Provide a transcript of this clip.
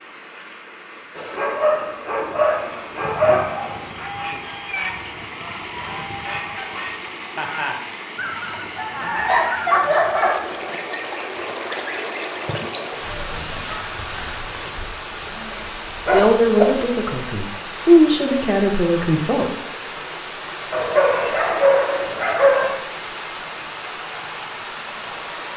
Still, there was a difficulty. Whom should the caterpillar consult?